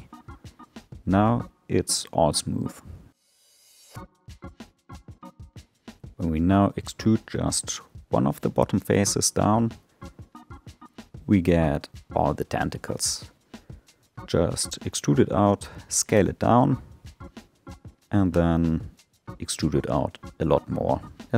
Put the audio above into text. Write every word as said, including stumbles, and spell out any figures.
Now it's all smooth. When we now extrude just one of the bottom faces down, we get all the tentacles. Just extrude it out, scale it down, and then extrude it out a lot more